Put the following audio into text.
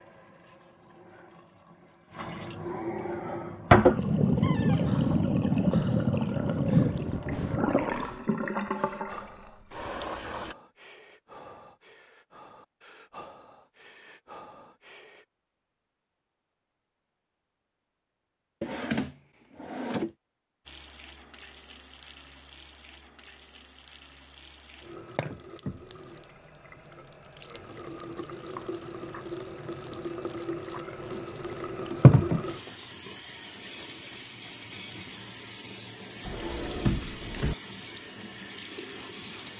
(no speech)